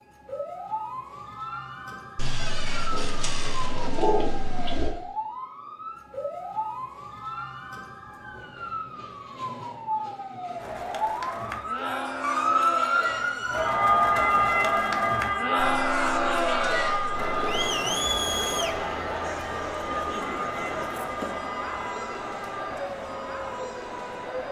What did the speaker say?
(no speech)